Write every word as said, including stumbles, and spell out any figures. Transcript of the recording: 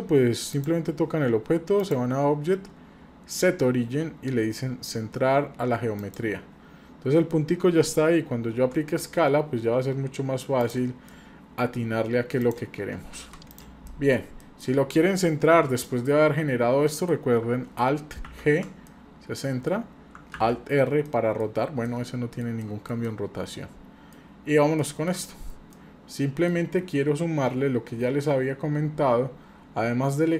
pues simplemente tocan el objeto, se van a Object, Set Origin y le dicen centrar a la geometría. Entonces el puntico ya está ahí. Cuando yo aplique escala, pues ya va a ser mucho más fácil atinarle a qué es lo que queremos. Bien, si lo quieren centrar después de haber generado esto, recuerden Alt G, se centra, Alt R para rotar. Bueno, ese no tiene ningún cambio en rotación. Y vámonos con esto. Simplemente quiero sumarle lo que ya les había comentado. Además del